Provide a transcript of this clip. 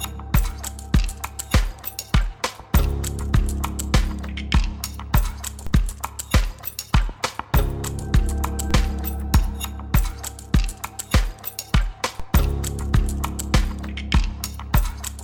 (no speech)